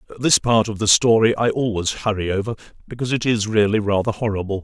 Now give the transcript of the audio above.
This part of the story I always hurry over, because it is really rather horrible.